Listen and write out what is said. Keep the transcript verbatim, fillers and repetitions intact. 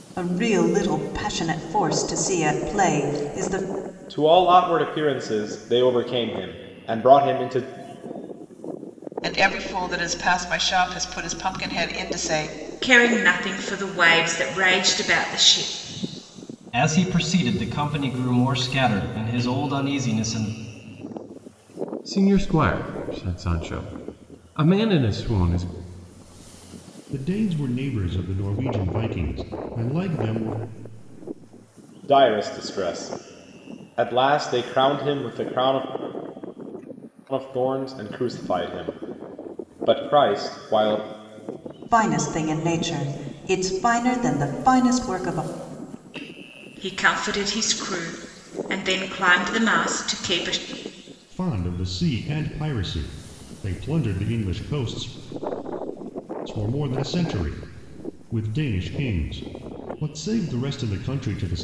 A real little passionate force to see at play is the... To all outward appearances they overcame him, and brought him into... And every fool that has passed my shop has put his pumpkin head in to say, caring nothing for the waves that raged about the ship. As he proceeded, the company grew more scattered, and his old uneasiness and... Señor Squire, said Sancho, a man in a swoon is... The Danes were neighbors of the Norwegian Vikings, and like them were... Direst distress. At last they crowned him with the crown of, of thorns and crucified him. But Christ, while... Finest thing in nature, it's finer than the finest work of a... He comforted his crew, and then climbed the mast to keep a... Fond of the sea and piracy, they plundered the English coasts for more than a century, with Danish kings. What saved the rest of the country to the